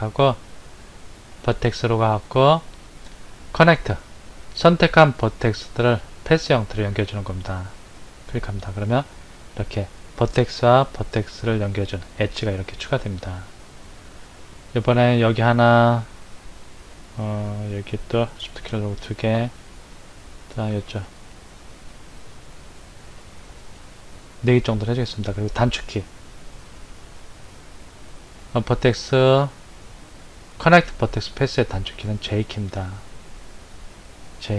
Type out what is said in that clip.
하고 버텍스로 가고 커넥트 선택한 버텍스들을 패스 형태로 연결해주는 겁니다. 클릭합니다. 그러면 이렇게 버텍스와 버텍스를 연결해주는 엣지가 이렇게 추가됩니다. 이번에 여기 하나 여기 또 Shift 키를 누르고 2개 이쪽 4개 정도로 해주겠습니다. 그리고 단축키 버텍스 커넥트 버텍스 패스의 단축키는 J키입니다.